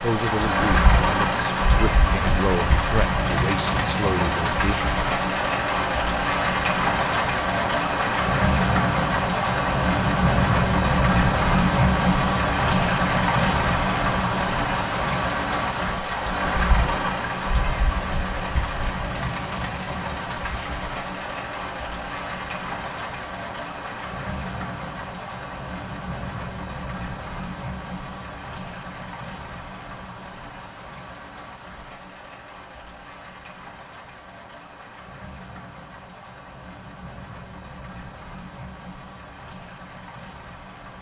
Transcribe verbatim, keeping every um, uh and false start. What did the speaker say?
Over the lagoon, while the swift rower prepped to race it slowly to the deep.